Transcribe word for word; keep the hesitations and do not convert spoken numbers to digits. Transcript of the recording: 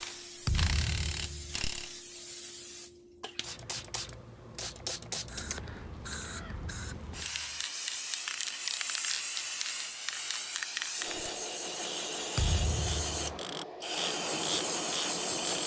(no speech)